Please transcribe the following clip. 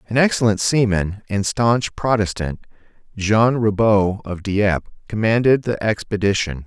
An excellent seaman and staunch Protestant, Jean Ribaut of Dieppe, commanded the expedition.